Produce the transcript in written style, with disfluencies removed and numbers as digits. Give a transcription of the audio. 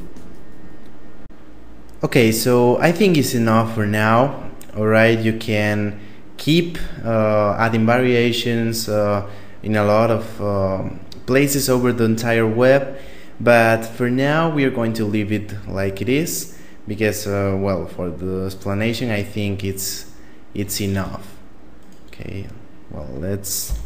Okay, so I think it's enough for now. Alright, you can keep adding variations in a lot of places over the entire web, but for now we are going to leave it like it is, because well, for the explanation I think it's enough. Okay, well, let's